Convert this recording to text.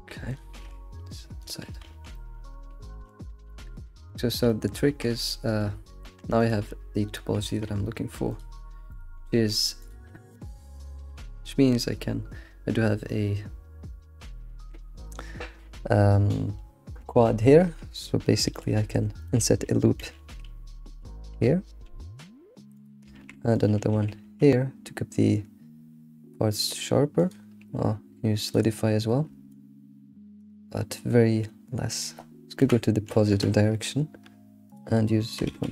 Okay, side. So the trick is now I have the topology that I'm looking for, which means I do have a quad here. So basically I can insert a loop here and another one here to keep the parts sharper. Use solidify as well, but very less. Let's go to the positive direction and use 0.5.